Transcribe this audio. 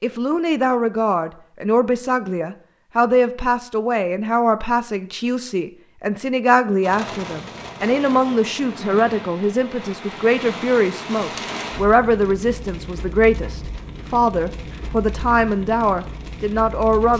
If Lune thou regard, and Orbisaglia, how they have passed away, and how are passing Chiusi and Sinigaglia after them, and in among the shoots heretical his impetus with greater fury smote, wherever the resistance was the greatest. Father, for the time and dower, did not o'errun